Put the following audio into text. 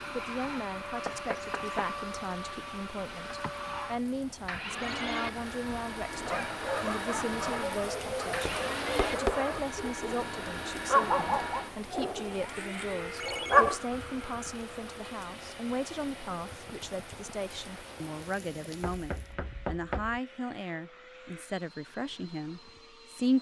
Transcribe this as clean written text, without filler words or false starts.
but the young man quite expected to be back in time to keep the appointment, and meantime he spent an hour wandering around Rexton in the vicinity of Rose Cottage, but afraid lest Mrs. Octagon should see him and keep Juliet within doors, he abstained from passing in front of the house and waited on the path which led to the station. More rugged every moment, and the high hill air, instead of refreshing him, seemed